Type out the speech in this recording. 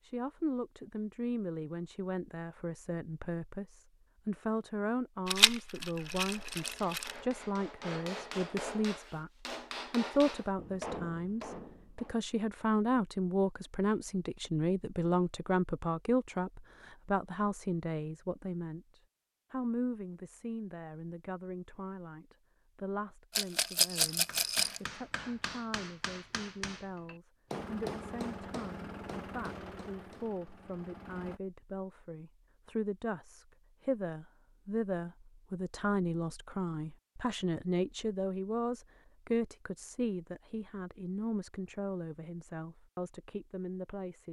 She often looked at them dreamily when she went there for a certain purpose, and felt her own arms that were white and soft just like hers with the sleeves back, and thought about those times, because she had found out in Walker's pronouncing dictionary that belonged to Grandpapa Giltrap about the halcyon days what they meant. How moving the scene there in the gathering twilight, the last glimpse of Erin, the touching chime of those evening bells, and at the same time the bat flew forth from the ivied belfry, through the dusk, hither, thither, with a tiny lost cry. Passionate nature though he was, Gertie could see that he had enormous control over himself, as to keep them in the places.